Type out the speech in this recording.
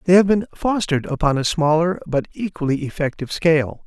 They have been fostered upon a smaller but equally effective scale.